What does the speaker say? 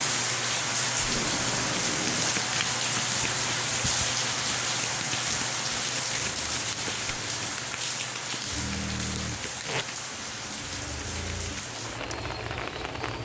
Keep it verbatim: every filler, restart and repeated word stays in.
(no speech)